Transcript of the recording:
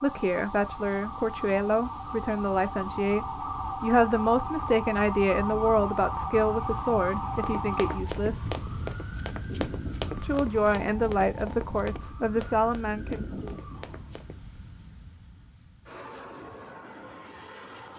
"Look here, Bachelor Corchuelo," returned the licentiate, "you have the most mistaken idea in the world about skill with the sword, if you think it useless. The actual joy and delight of the courts of the Salamancan